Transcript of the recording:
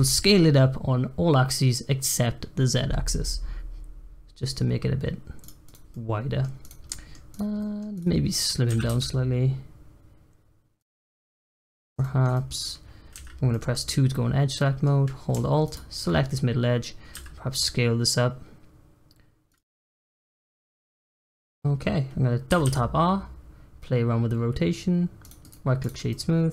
scale it up on all axes except the z-axis, just to make it a bit wider. Maybe slim him down slightly. Perhaps I'm going to press 2 to go in edge select mode, hold Alt, select this middle edge, perhaps scale this up. Okay, I'm going to double tap R, play around with the rotation, right click shade smooth,